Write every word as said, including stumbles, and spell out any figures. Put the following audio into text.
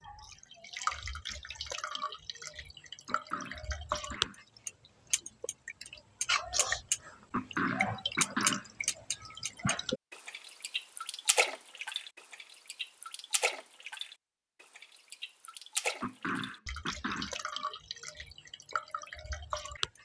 (no speech)